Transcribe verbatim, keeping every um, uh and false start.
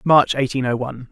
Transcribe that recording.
March eighteen oh one.